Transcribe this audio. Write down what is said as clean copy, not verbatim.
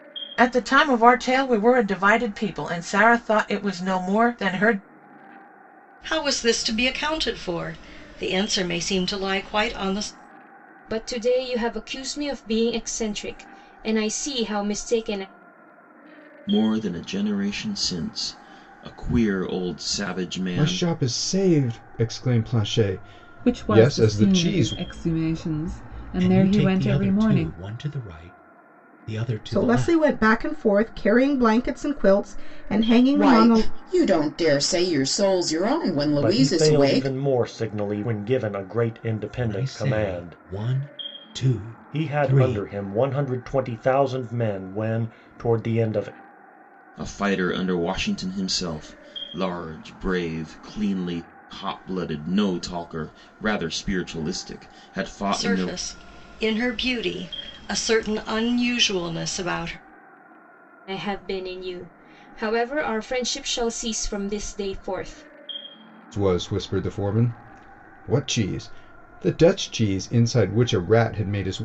At the time of our tale we were a divided people, and Sarah thought it was no more than her. How was this to be accounted for? The answer may seem to lie quite on the... But today you have accused me of being eccentric, and I see how mistaken... More than a generation since, a queer old savage man... My shop is saved, exclaimed Planchet. Which was yes, as the cheese exclamations, and there he went every morning. One to the right, the other to the left. So Leslie went back and forth, carrying blankets and quilts, and hanging them on the... You don't dare say your soul's your own when Louise is awake. But he failed even more signally when given a great independent command. 1, 2, He had 3. Under him 120,000 men when, toward the end of it... A fighter under Washington himself, large, brave, cleanly, hot-blooded, no-talker, rather spiritualistic, had fought Surface, in her beauty, a certain unusualness about her. I have been in you. However, our friendship shall cease from this day forth. Whispered the foreman. What cheese? The Dutch cheese inside which a rat had made his